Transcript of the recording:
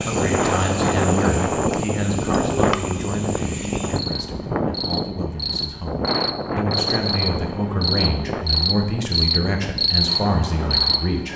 Agreed times and money, he has consequently enjoyed the continued interest in all the wildernesses home. In the extremity of the Oquirrh Range in a northeasterly direction as far as the eye could reach,